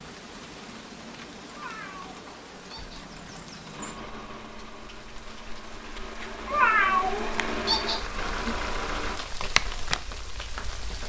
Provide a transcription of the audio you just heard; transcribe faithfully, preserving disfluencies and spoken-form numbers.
(no speech)